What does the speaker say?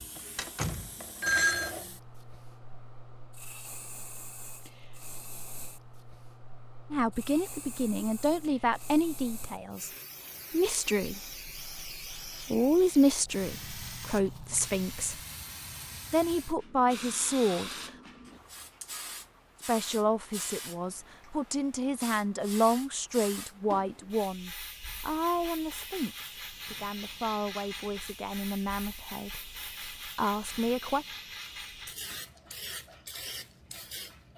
Now begin at the beginning and don't leave out any details. Mystery. All is mystery, croaked the Sphinx. Then he put by his sword. Special office it was, put into his hand a long, straight, white wand. I am the Sphinx, began the faraway voice again in the mammoth head. Ask me a question.